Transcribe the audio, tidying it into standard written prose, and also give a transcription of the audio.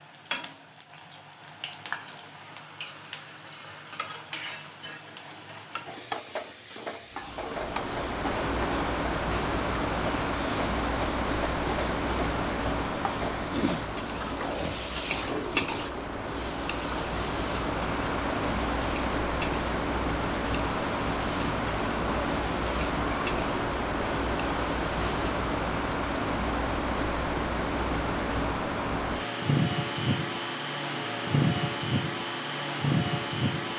(no speech)